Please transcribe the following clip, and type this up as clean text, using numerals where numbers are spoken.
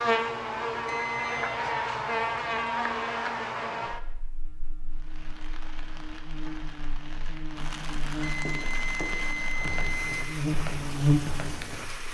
(no speech)